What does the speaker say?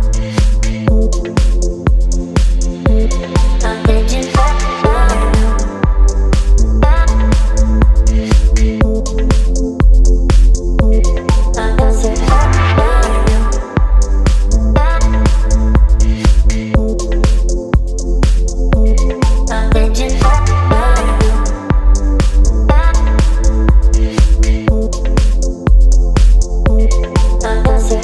(no speech)